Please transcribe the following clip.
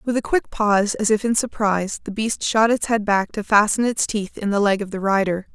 With a quick pause, as if in surprise, the beast shot its head back to fasten its teeth in the leg of the rider.